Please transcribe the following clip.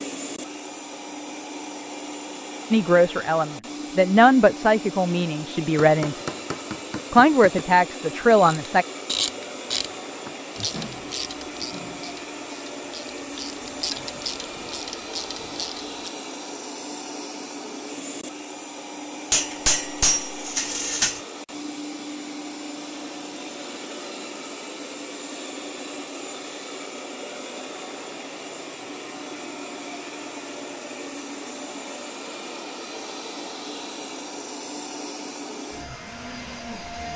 Any grosser element that none but psychical meaning should be read into. Klindworth attacks the trill on the second.